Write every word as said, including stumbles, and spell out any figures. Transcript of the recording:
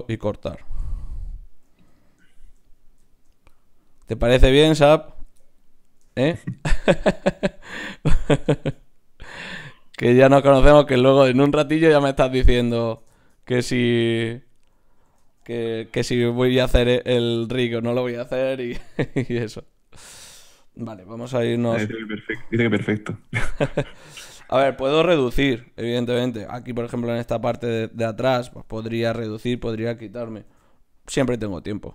y cortar. ¿Te parece bien, Sap? ¿Eh? Que ya nos conocemos, que luego en un ratillo ya me estás diciendo que si que, que si voy a hacer el rig o no lo voy a hacer y, y eso. Vale, vamos a irnos. Dice que perfecto. Dice que perfecto. A ver, puedo reducir, evidentemente. Aquí, por ejemplo, en esta parte de, de atrás, pues podría reducir, podría quitarme. Siempre tengo tiempo.